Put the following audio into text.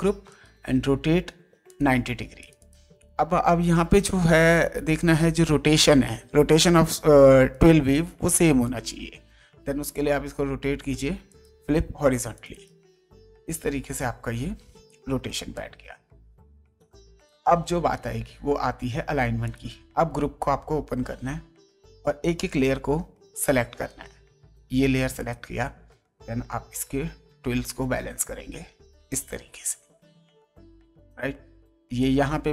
Group and rotate 90 degree. अब यहाँ पे जो है देखना है जो रोटेशन है, रोटेशन ऑफ 12 वेव वो सेम होना चाहिए। देन उसके लिए आप इसको रोटेट कीजिए फ्लिप हॉरिजॉन्टली। इस तरीके से आपका ये रोटेशन बैठ गया। अब जो बात आएगी वो आती है अलाइनमेंट की। अब ग्रुप को आपको ओपन करना है और एक एक लेयर को सेलेक्ट करना है। ये लेयर सेलेक्ट किया, देन आप इसके ट्विल्स को बैलेंस करेंगे इस तरीके से, राइट। ये यहाँ पे